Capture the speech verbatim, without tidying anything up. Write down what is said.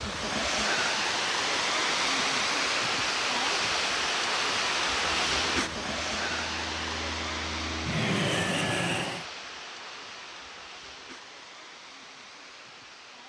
(no speech)